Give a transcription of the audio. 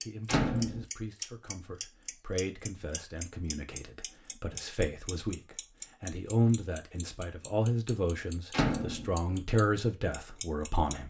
He implored his priests for comfort, prayed, confessed, and communicated, but his faith was weak, and he owned that, in spite of all his devotions, the strong terrors of death were upon him.